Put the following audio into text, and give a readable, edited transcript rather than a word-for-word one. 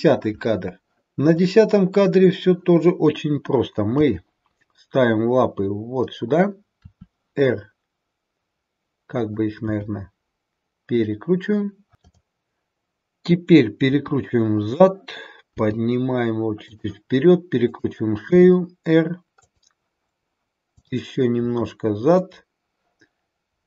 10-й кадр. На 10-м кадре все тоже очень просто. Мы ставим лапы вот сюда. R. Как бы их, наверное, перекручиваем. Теперь перекручиваем зад. Поднимаем его чуть-чуть вперед. Перекручиваем шею. R. Еще немножко зад.